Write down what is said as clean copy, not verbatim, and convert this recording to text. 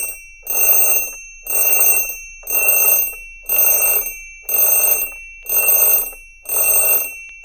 (no speech)